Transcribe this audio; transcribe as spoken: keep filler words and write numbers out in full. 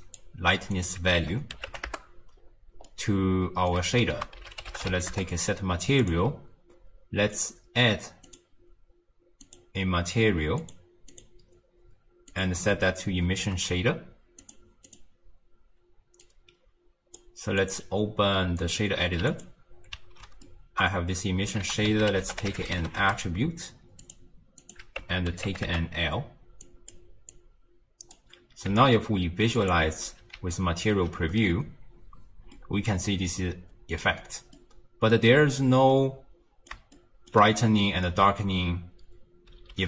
lightness value to our shader. So let's take a set material. Let's add a material and set that to emission shader. So let's open the shader editor. I have this emission shader. Let's take an attribute and take an L. So now if we visualize with material preview, we can see this effect. But there's no brightening and darkening